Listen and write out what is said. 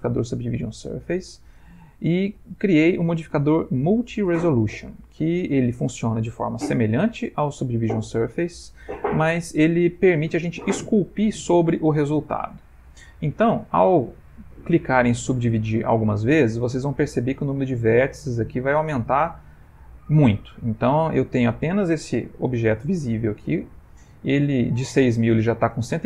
modificador Subdivision Surface e criei um modificador Multi-Resolution, que ele funciona de forma semelhante ao Subdivision Surface, mas ele permite a gente esculpir sobre o resultado. Então, ao clicar em subdividir algumas vezes, vocês vão perceber que o número de vértices aqui vai aumentar muito. Então, eu tenho apenas esse objeto visível aqui, ele de 6.000 ele já está com 100